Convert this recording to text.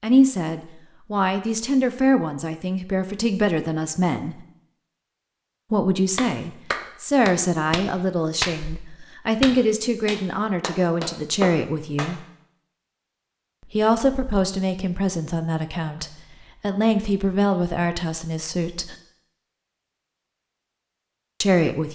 And he said, "Why, these tender fair ones, I think, bear fatigue better than us men." "What would you say?" "Sir," said I, a little ashamed, "I think it is too great an honor to go into the chariot with you." He also proposed to make him presents on that account. At length he prevailed with Aretas and his suit. Chariot with